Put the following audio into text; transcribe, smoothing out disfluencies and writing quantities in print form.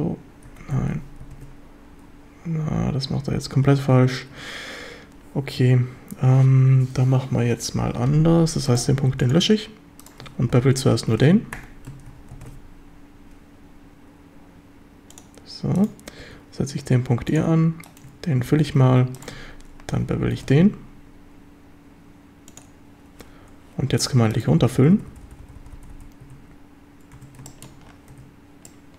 So, nein. Na, das macht er jetzt komplett falsch. Okay, da machen wir jetzt mal anders. Das heißt, den Punkt, den lösche ich und bevel zuerst nur den. So, setze ich den Punkt hier an, den fülle ich mal, dann bevel ich den. Und jetzt kann man eigentlich runterfüllen.